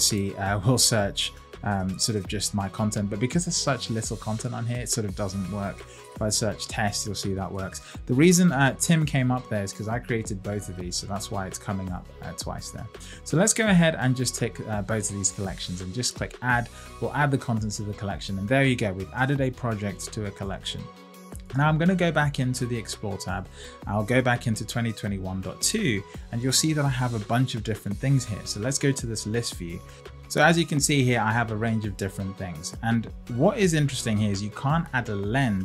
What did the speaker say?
will search sort of just my content, but because there's such little content on here, it sort of doesn't work. If I search test, you'll see that works. The reason Tim came up there is because I created both of these, so that's why it's coming up twice there. So let's go ahead and just tick both of these collections and just click add. We'll add the contents of the collection, and there you go, we've added a project to a collection. Now I'm going to go back into the Explore tab. I'll go back into 2021.2 and you'll see that I have a bunch of different things here. So let's go to this list view. So as you can see here, I have a range of different things. And what is interesting here is you can't add a lens